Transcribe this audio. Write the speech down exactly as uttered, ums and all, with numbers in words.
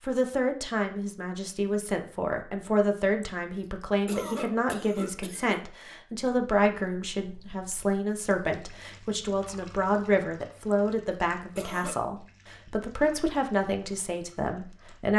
For the third time his majesty was sent for, and for the third time he proclaimed that he could not give his consent until the bridegroom should have slain a serpent, which dwelt in a broad river that flowed at the back of the castle. But the prince would have nothing to say to them, and